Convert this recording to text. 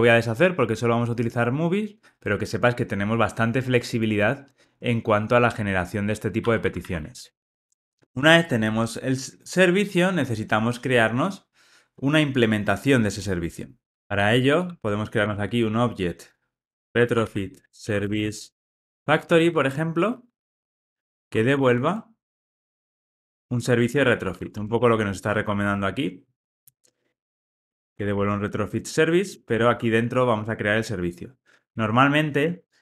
Voy a deshacer porque solo vamos a utilizar Movies, pero que sepas que tenemos bastante flexibilidad en cuanto a la generación de este tipo de peticiones. Una vez tenemos el servicio, necesitamos crearnos una implementación de ese servicio. Para ello, podemos crearnos aquí un object retrofit service factory, por ejemplo, que devuelva un servicio de retrofit, un poco lo que nos está recomendando aquí, que devuelva un retrofit service, pero aquí dentro vamos a crear el servicio. Normalmente,